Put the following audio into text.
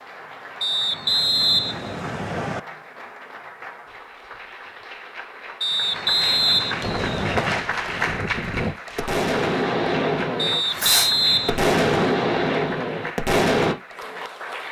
(no speech)